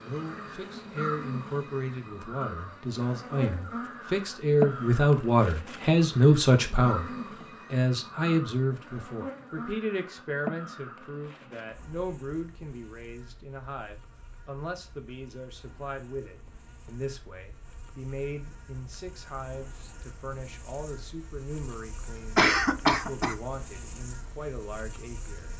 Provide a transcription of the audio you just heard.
When fixed air incorporated with water dissolves iron, fixed air without water has no such power, as I observed before. Repeated experiments have proved that no brood can be raised in a hive unless the bees are supplied with it. In this way, be made in 6 hives to furnish all the supernumerary queens which will be wanted in quite a large apiary.